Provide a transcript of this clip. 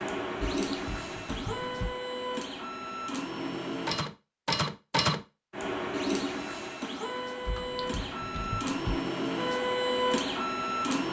(no speech)